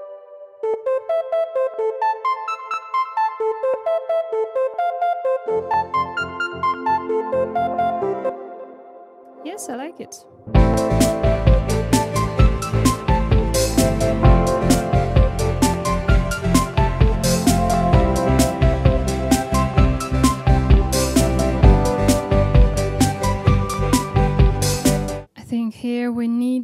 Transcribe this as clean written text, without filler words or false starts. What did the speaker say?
Yes, I like it. I think here we need